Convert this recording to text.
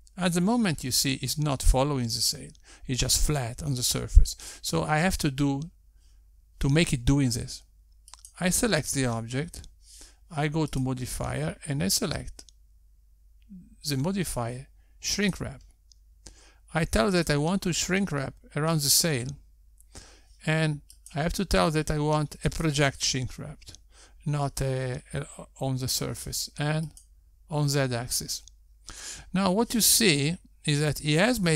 At the moment, you see, it's not following the sail. It's just flat on the surface. So I have to make it doing this. I select the object, I go to modifier, and I select the modifier shrink wrap. I tell that I want to shrink wrap around the sail, and I have to tell that I want a project shrink wrapped, not on the surface and on Z-axis. Now what you see is that he has made